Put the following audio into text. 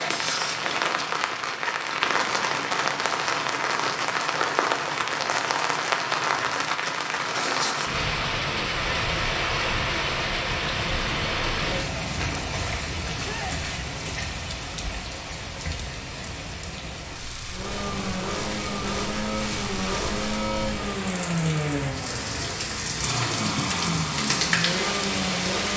(no speech)